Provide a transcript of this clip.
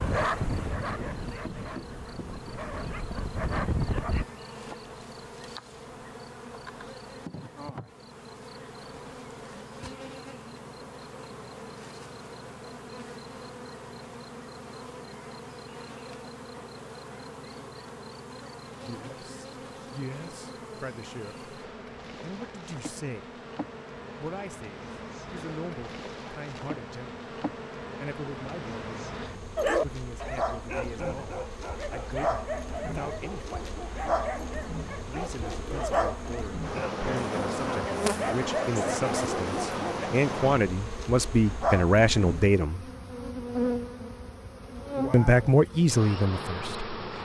Yes? Cried the sheriff. And what did you say? What I say is, he's a noble, kind-hearted gentleman. And if it was my boy looking his hand over the day as well, I'd go without any fight. Reason is the principle of order, and subject which in its subsistence and quantity must be an irrational datum. Went back more easily than the first.